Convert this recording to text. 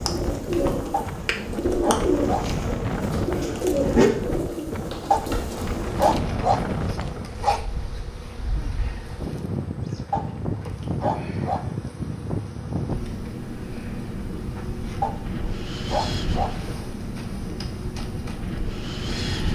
(no speech)